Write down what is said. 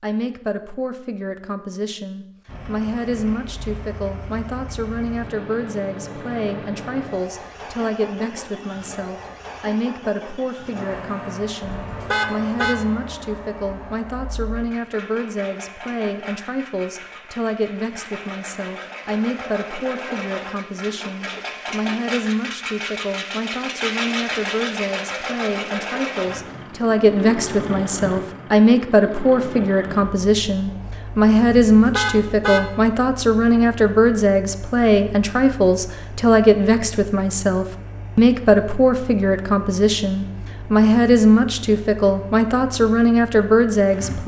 I make but a poor figure at composition. My head is much too fickle. My thoughts are running after birds' eggs, play, and trifles, till I get vexed with myself. I make but a poor figure at composition. My head is much too fickle. My thoughts are running after birds' eggs, play, and trifles, till I get vexed with myself. I make but a poor figure at composition. My head is much too fickle. My thoughts are running after birds' eggs, play, and trifles, till I get vexed with myself. I make but a poor figure at composition. My head is much too fickle. My thoughts are running after birds' eggs, play, and trifles, till I get vexed with myself. Make but a poor figure at composition. My head is much too fickle. My thoughts are running after birds' eggs,